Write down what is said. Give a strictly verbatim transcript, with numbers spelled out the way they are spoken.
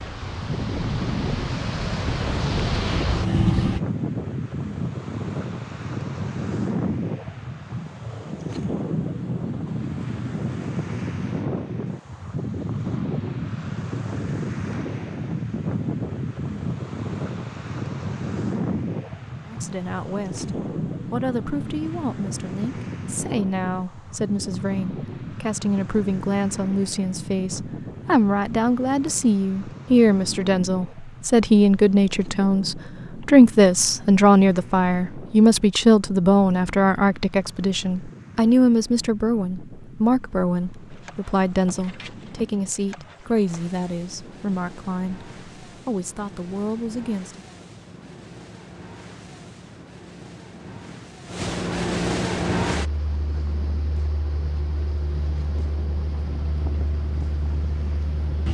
Out west. What other proof do you want, Mister Link? Say now, said Missus Vrain, casting an approving glance on Lucien's face. I'm right down glad to see you. Here, Mister Denzel, said he in good-natured tones. Drink this, and draw near the fire. You must be chilled to the bone after our Arctic expedition. I knew him as Mister Berwin. Mark Berwin, replied Denzel, taking a seat. Crazy, that is, remarked Klein. Always thought the world was against him.